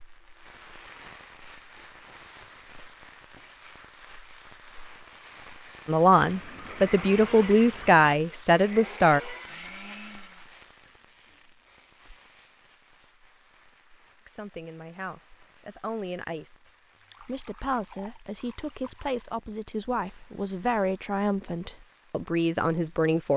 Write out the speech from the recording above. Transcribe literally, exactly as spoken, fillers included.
on the lawn, but the beautiful blue sky studded with stars something in my house, if only an ice. Mister Palliser, as he took his place opposite his wife, was very triumphant. Breathe on his burning forehead.